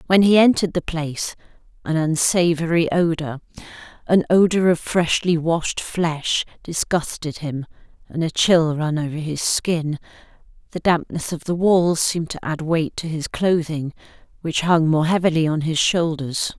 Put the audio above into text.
When he entered the place, an unsavoury odour, an odour of freshly washed flesh, disgusted him, and a chill ran over his skin. The dampness of the walls seemed to add weight to his clothing, which hung more heavily on his shoulders.